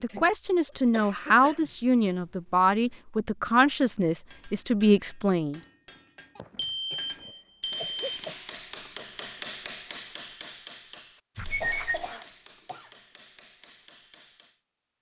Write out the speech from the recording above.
The question is to know how this union of the body with the consciousness is to be explained.